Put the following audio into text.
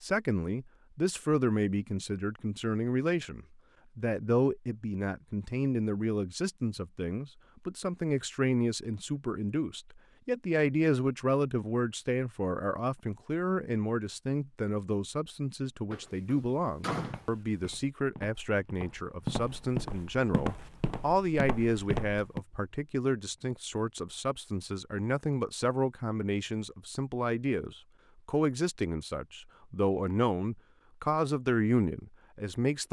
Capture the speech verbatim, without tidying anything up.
Secondly, this further may be considered concerning relation, that though it be not contained in the real existence of things, but something extraneous and superinduced, yet the ideas which relative words stand for are often clearer and more distinct than of those substances to which they do belong, or be the secret abstract nature of substance in general. All the ideas we have of particular distinct sorts of substances are nothing but several combinations of simple ideas, coexisting in such, though unknown, cause of their union, as makes the